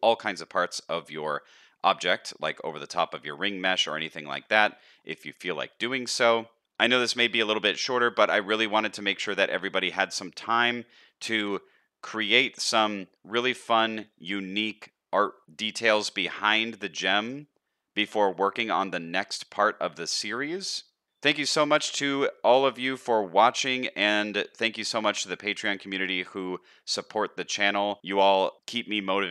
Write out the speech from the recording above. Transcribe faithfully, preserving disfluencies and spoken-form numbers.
all kinds of parts of your object, like over the top of your ring mesh or anything like that, if you feel like doing so. I know this may be a little bit shorter, but I really wanted to make sure that everybody had some time to create some really fun, unique art details behind the gem before working on the next part of the series. Thank you so much to all of you for watching, and thank you so much to the Patreon community who support the channel. You all keep me motivated.